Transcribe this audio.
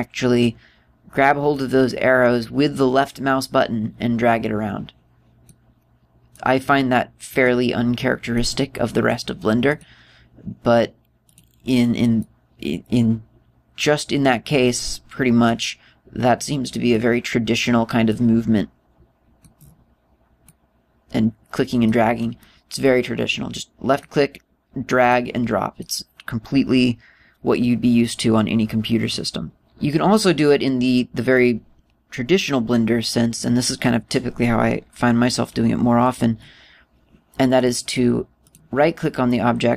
actually grab hold of those arrows with the left mouse button and drag it around. I find that fairly uncharacteristic of the rest of Blender, but in just in that case, pretty much, that seems to be a very traditional kind of movement. And clicking and dragging, it's very traditional. Just left click, drag, and drop. It's completely what you'd be used to on any computer system. You can also do it in the very traditional Blender sense, and this is kind of typically how I find myself doing it more often, and that is to right-click on the object,